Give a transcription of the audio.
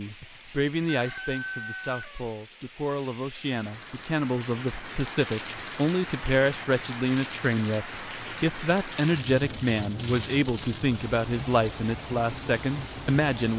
Braving the ice banks of the South Pole, the coral of Oceania, the cannibals of the Pacific, only to perish wretchedly in a train wreck. If that energetic man was able to think about his life in its last seconds, imagine